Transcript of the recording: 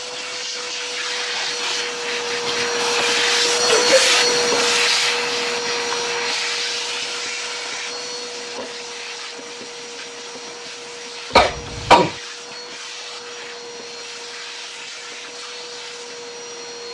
(no speech)